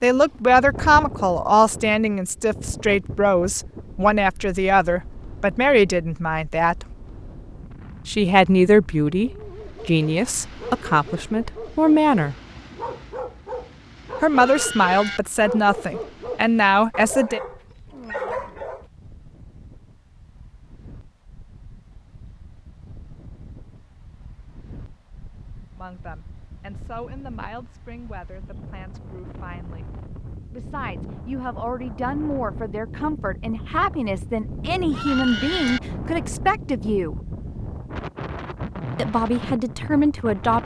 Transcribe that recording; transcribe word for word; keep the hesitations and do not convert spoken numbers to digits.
They looked rather comical, all standing in stiff, straight rows, one after the other, but Mary didn't mind that. She had neither beauty, genius, accomplishment, nor manner. Her mother smiled but said nothing, and now, as the day among them, and so in the mild spring weather the plants grew finely. Besides, you have already done more for their comfort and happiness than any human being could expect of you. That Bobby had determined to adopt